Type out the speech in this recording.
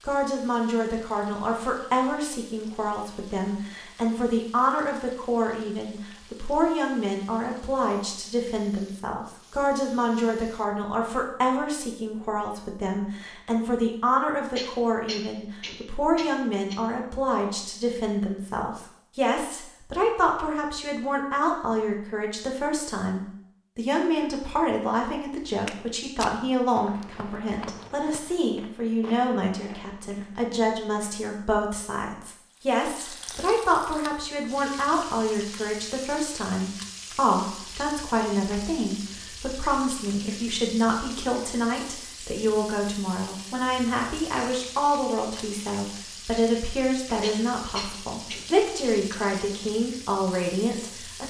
Guards of Monsieur the Cardinal are forever seeking quarrels with them, and for the honor of the corps even, the poor young men are obliged to defend themselves. Guards of Monsieur the Cardinal are forever seeking quarrels with them, and for the honor of the corps even, the poor young men are obliged to defend themselves. Yes, but I thought perhaps you had worn out all your courage the first time. The young man departed, laughing at the joke, which he thought he alone could comprehend. Let us see, for you know, my dear captain, a judge must hear both sides. Yes, but I thought perhaps you had worn out all your courage the first time. Ah, that's quite another thing. But promise me, if you should not be killed tonight, that you will go tomorrow. When I am happy, I wish all the world to be so, but it appears that is not possible. Victory, cried the king, all radiant. A